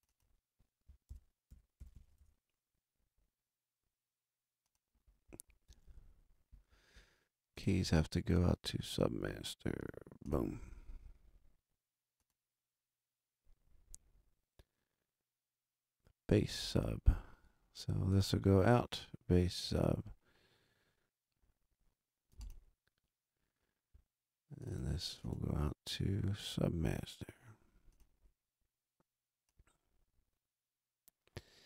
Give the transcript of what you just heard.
Keys have to go out to submaster. Boom. Base sub. So this will go out, base sub. And this will go out to submaster.